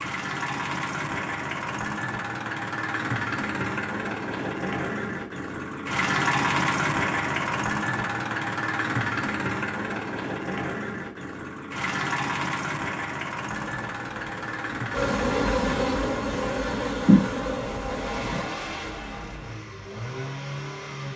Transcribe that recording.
(no speech)